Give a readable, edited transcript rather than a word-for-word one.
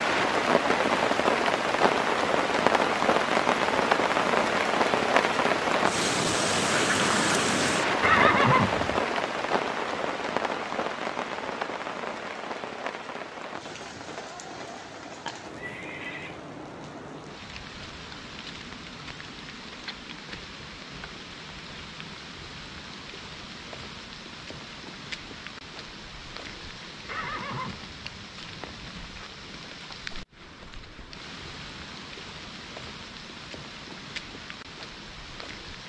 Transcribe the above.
(no speech)